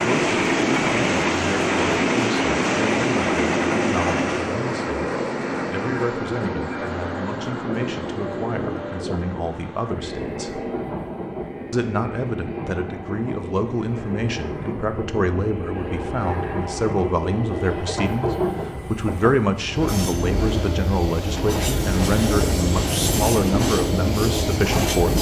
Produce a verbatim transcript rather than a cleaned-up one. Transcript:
Every representative had much information to acquire concerning all the other states. Is it not evident that a degree of local information and preparatory labor would be found in the several volumes of their proceedings, which would very much shorten the labors of the general legislature and render a much smaller number of members sufficient for it?